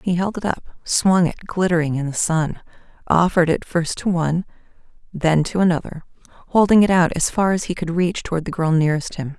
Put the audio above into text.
He held it up, swung it, glittering in the sun, offered it first to one, then to another, holding it out as far as he could reach toward the girl nearest him.